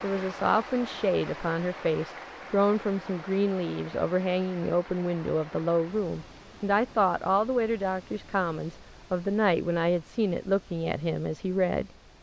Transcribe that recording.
There was a softened shade upon her face, thrown from some green leaves overhanging the open window of the low room, and I thought all the way to Doctors' Commons of the night when I had seen it looking at him as he read.